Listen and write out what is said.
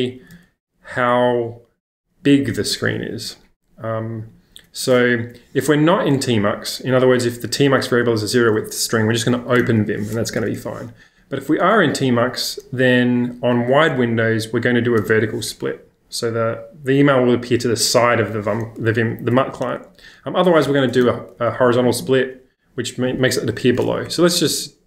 how big the screen is. So if we're not in tmux, in other words, if the tmux variable is a 0-width string, we're just going to open Vim, and that's going to be fine. But if we are in tmux, then on wide windows, we're going to do a vertical split. So the email will appear to the side of the Mutt client. Otherwise, we're going to do a horizontal split, which makes it appear below. So let's just